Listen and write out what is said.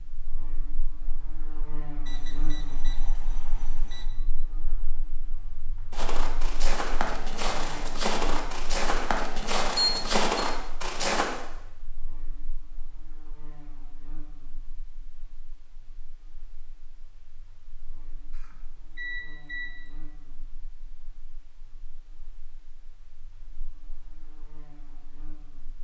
(no speech)